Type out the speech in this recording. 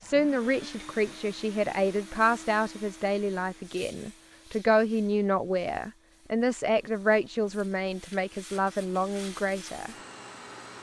Soon the wretched creature she had aided passed out of his daily life again, to go he knew not where, and this act of Rachel's remained to make his love and longing greater.